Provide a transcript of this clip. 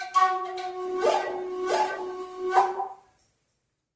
(no speech)